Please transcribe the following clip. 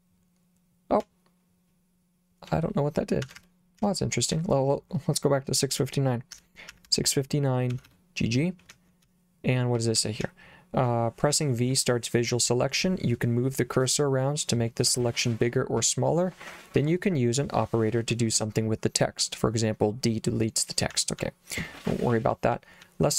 Oh. I don't know what that did. Well, that's interesting. Well, let's go back to 659. 659 GG. And what does it say here? Pressing V starts visual selection. You can move the cursor around to make the selection bigger or smaller. Then you can use an operator to do something with the text. For example, D deletes the text. Okay, don't worry about that. Lesson